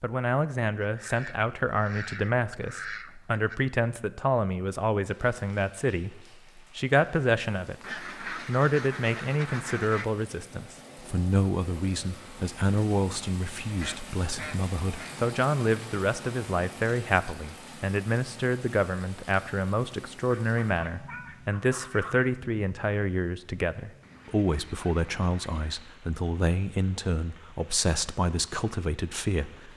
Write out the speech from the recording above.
But when Alexandra sent out her army to Damascus, under pretense that Ptolemy was always oppressing that city, she got possession of it, nor did it make any considerable resistance. For no other reason, as Anna Royalston refused blessed motherhood. So John lived the rest of his life very happily, and administered the government after a most extraordinary manner, and this for 33 entire years together. Always before their child's eyes, until they, in turn, obsessed by this cultivated fear,